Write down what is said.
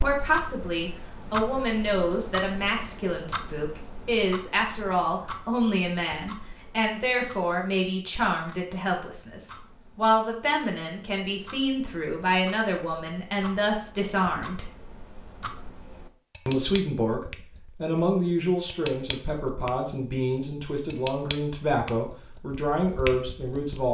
Or possibly, a woman knows that a masculine spook is, after all, only a man, and therefore may be charmed into helplessness, while the feminine can be seen through by another woman and thus disarmed. The Swedenborg, and among the usual strings of pepper pods and beans and twisted long green tobacco were drying herbs and roots of all